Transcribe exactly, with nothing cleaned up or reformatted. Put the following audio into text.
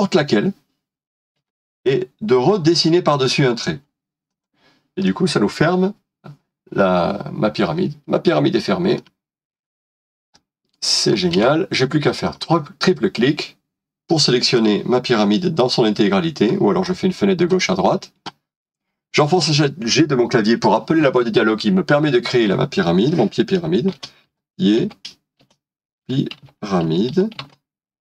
n'importe laquelle et de redessiner par-dessus un trait. Et du coup, ça nous ferme la, ma pyramide. Ma pyramide est fermée. C'est génial. J'ai plus qu'à faire trois triple clics pour sélectionner ma pyramide dans son intégralité, ou alors je fais une fenêtre de gauche à droite. J'enfonce G de mon clavier pour appeler la boîte de dialogue qui me permet de créer la, ma pyramide, mon pied pyramide. Pied pyramide.